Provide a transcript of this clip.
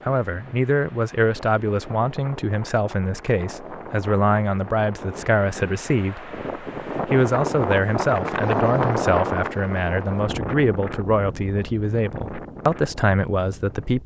However, neither was Aristobulus wanting to himself in this case, as relying on the bribes that Scaurus had received. He was also there himself, and adorned himself after a manner the most agreeable to royalty that he was able. About this time it was that the people